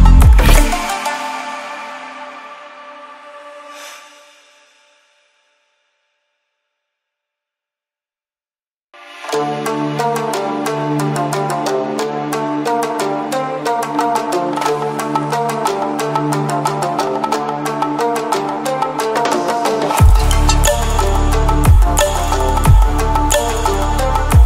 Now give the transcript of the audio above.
(no speech)